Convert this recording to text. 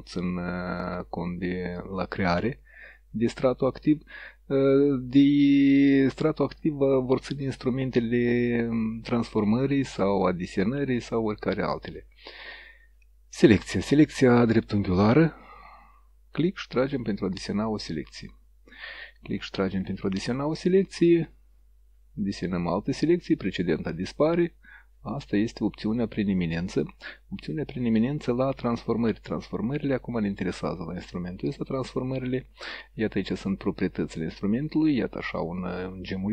în cont la creare de stratul activ. De stratul activ vor ține instrumentele transformării sau adiționării sau oricare altele. Selecția dreptunghiulară. Click și tragem pentru a adiționa o selecție. Desenăm altă selecție, precedenta dispare. Asta este opțiunea prin eminență. Opțiunea prin eminență la transformări. Transformările acum ne interesează la instrumentul ăsta. Transformările, iată aici sunt proprietățile instrumentului, iată așa un gemurit.